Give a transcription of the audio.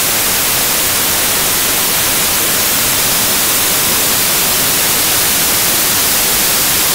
(no speech)